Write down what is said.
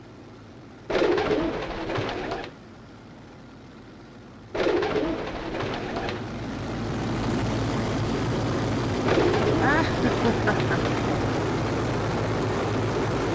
(no speech)